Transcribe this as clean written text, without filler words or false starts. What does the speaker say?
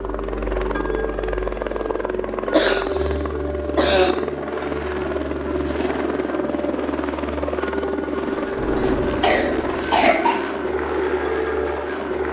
(no speech)